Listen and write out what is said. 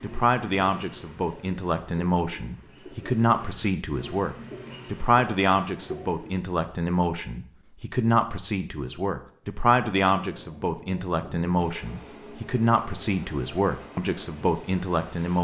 Deprived of the objects of both intellect and emotion, he could not proceed to his work. Deprived of the objects of both intellect and emotion, he could not proceed to his work. Deprived of the objects of both intellect and emotion, he could not proceed to his work. Objects of both intellect and emotion.